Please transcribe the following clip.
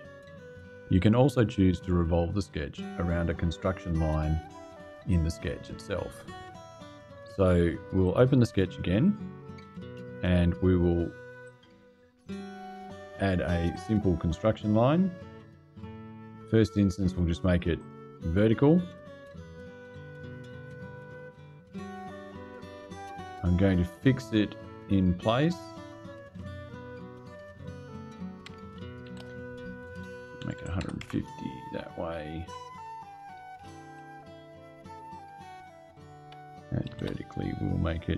You can also choose to revolve the sketch around a construction line in the sketch itself. So we'll open the sketch again and we will add a simple construction line. First instance, we'll just make it vertical. I'm going to fix it in place. Make it 150 that way. And vertically we'll make it